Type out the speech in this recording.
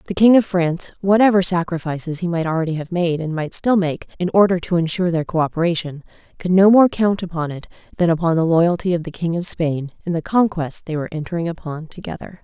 The King of France, whatever sacrifices he might already have made and might still make in order to ensure their cooperation, could no more count upon it than upon the loyalty of the King of Spain in the conquest they were entering upon together.